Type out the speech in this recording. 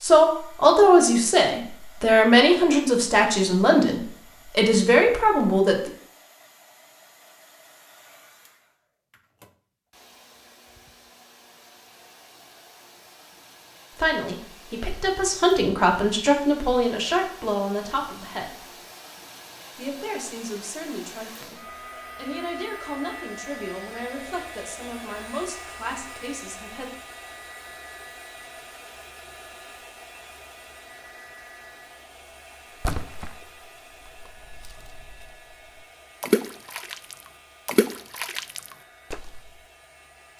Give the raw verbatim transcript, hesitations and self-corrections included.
So, although as you say, there are many hundreds of statues in London, it is very probable that th Finally, he picked up his hunting crop and struck Napoleon a sharp blow on the top of the head. The affair seems absurdly trifling, and yet I dare call nothing trivial when I reflect that some of my most classic cases have had